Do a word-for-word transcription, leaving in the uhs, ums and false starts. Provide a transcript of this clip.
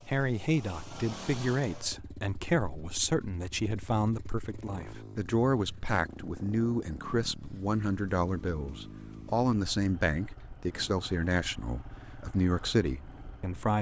Harry Haydock did figure eights, and Carol was certain that she had found the perfect life. The drawer was packed with new and crisp one hundred dollar bills, all in the same bank, the Excelsior National, of New York City. And Friday